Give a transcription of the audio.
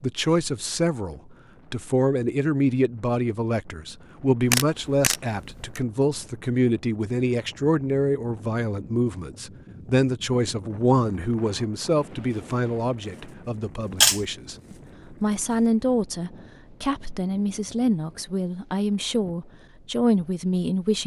The choice of several to form an intermediate body of electors will be much less apt to convulse the community with any extraordinary or violent movements than the choice of one who was himself to be the final object of the public wishes. My son and daughter, Captain and Mrs. Lennox, will, I am sure, join with me in wishing